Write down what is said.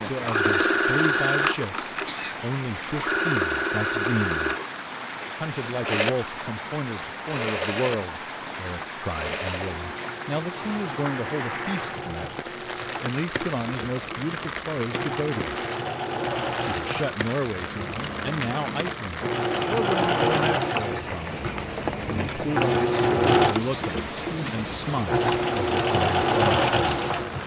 So of those 35 ships, only 15 got to Greenland. Hunted like a wolf from corner to corner of the world, Eric cried angrily. Now the king was going to hold a feast tonight, and Leif put on his most beautiful clothes to go to it. He had shut Norway to him, and now Iceland. "We're going to go next," Eric promised. And he pulled on his sword and looked at him, and smiled over his fine shirts.